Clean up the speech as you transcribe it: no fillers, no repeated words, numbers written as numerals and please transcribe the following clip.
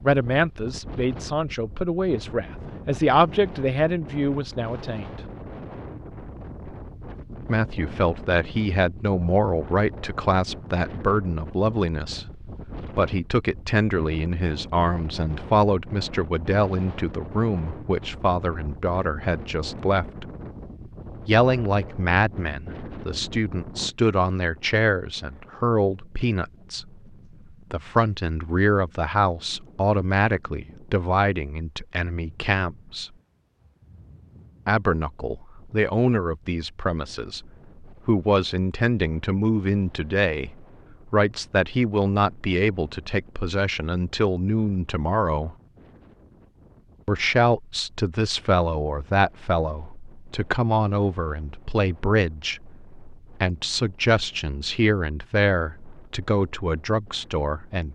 Rhadamanthus bade Sancho put away his wrath, as the object they had in view was now attained. Matthew felt that he had no moral right to clasp that burden of loveliness, but he took it tenderly in his arms and followed Mr. Waddell into the room which father and daughter had just left. Yelling like madmen, the students stood on their chairs and hurled peanuts, the front and rear of the house automatically dividing into enemy camps. Abernuckle, the owner of these premises, who was intending to move in today, writes that he will not be able to take possession until noon tomorrow. Or shouts to this fellow or that fellow to come on over and play bridge, and suggestions here and there to go to a drugstore and